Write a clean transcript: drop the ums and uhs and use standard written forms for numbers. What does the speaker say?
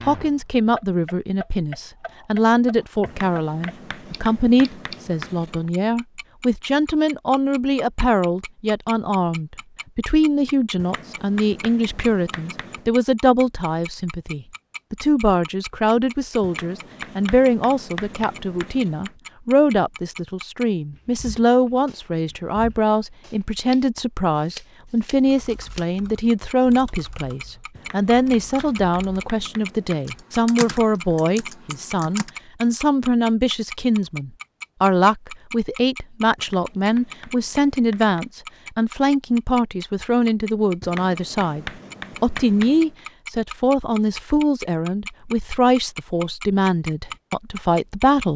Hawkins came up the river in a pinnace and landed at Fort Caroline, accompanied, says Laudonnière, with gentlemen honourably apparelled yet unarmed. Between the Huguenots and the English Puritans there was a double tie of sympathy. The two barges, crowded with soldiers, and bearing also the captive Utina, rowed up this little stream. Mrs. Lowe once raised her eyebrows in pretended surprise when Phineas explained that he had thrown up his place, and then they settled down on the question of the day. Some were for a boy, his son, and some for an ambitious kinsman. Arlac, with 8 matchlock men, was sent in advance, and flanking parties were thrown into the woods on either side. Ottigny set forth on this fool's errand with thrice the force demanded, not to fight the battle,